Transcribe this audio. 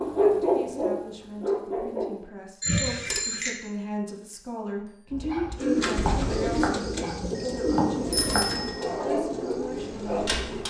After the establishment of the printing press, books, except in the hands of the scholar, continued to be found everywhere else in the world, whether urgent or not, as a commercial.